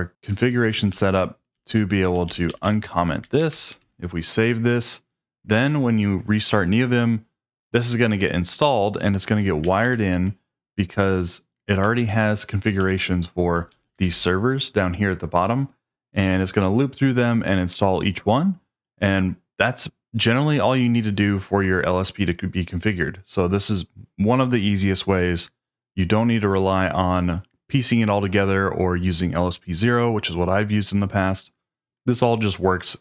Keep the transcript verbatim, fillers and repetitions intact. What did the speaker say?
configuration setup to be able to uncomment this. If we save this, then when you restart NeoVim, this is going to get installed and it's going to get wired in because it already has configurations for these servers down here at the bottom, and it's going to loop through them and install each one. And that's generally all you need to do for your L S P to be configured. So this is one of the easiest ways. You don't need to rely on piecing it all together or using L S P zero, which is what I've used in the past. This all just works